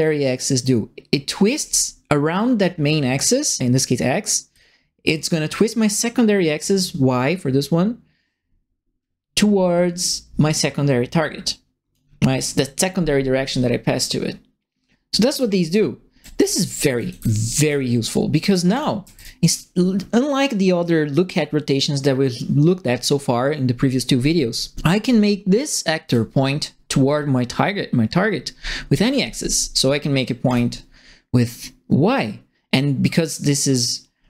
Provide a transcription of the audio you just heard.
area axis do? It twists around that main axis, in this case X. It's going to twist my secondary axis, Y for this one, towards my secondary target, the secondary direction that I pass to it. So that's what these do. This is very, very useful because now, unlike the other look-at rotations that we've looked at so far in the previous 2 videos, I can make this actor point toward my target with any axis. So I can make a point with Y. And because this is